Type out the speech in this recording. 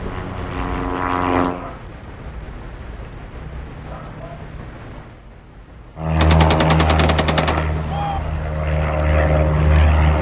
(no speech)